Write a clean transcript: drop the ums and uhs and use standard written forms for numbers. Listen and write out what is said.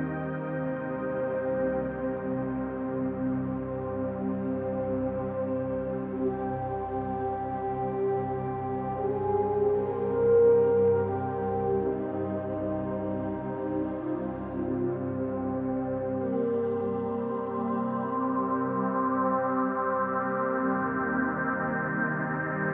(no speech)